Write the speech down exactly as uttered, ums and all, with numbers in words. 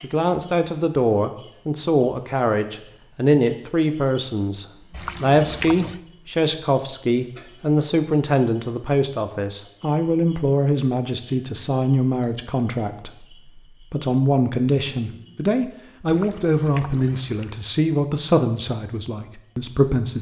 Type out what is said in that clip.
He glanced out of the door and saw a carriage, and in it three persons, Laevsky, Sheshkovsky, and the superintendent of the post office. I will implore His Majesty to sign your marriage contract, but on one condition. Today, I walked over our peninsula to see what the southern side was like. This propensity